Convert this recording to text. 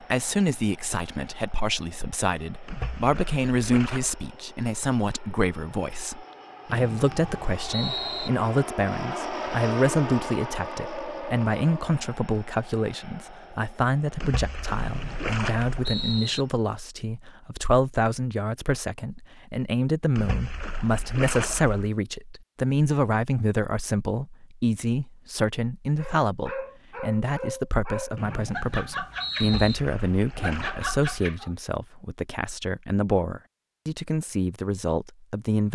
As soon as the excitement had partially subsided, Barbicane resumed his speech in a somewhat graver voice. I have looked at the question in all its bearings. I have resolutely attacked it, and by incontrovertible calculations, I find that a projectile endowed with an initial velocity of 12,000 yards per second and aimed at the moon must necessarily reach it. The means of arriving thither are simple, easy, certain, infallible, and that is the purpose of my present proposal. The inventor of a new cannon associated himself with the caster and the borer. Easy to conceive the result of the invention